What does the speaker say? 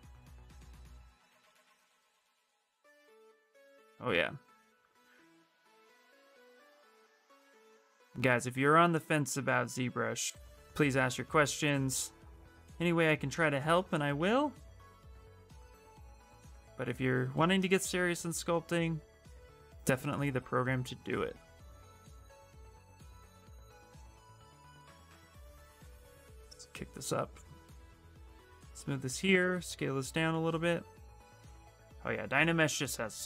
Oh yeah. Guys, if you're on the fence about ZBrush, please ask your questions. Any way I can try to help, and I will. But if you're wanting to get serious in sculpting, definitely the program to do it. Let's kick this up. Smooth this here, scale this down a little bit. Oh yeah, Dynamesh just has